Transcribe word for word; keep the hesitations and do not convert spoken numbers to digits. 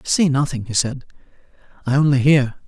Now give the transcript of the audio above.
"See nothing," he said. "I only hear